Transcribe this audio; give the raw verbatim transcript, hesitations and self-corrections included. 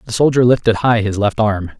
The soldier lifted high his left arm.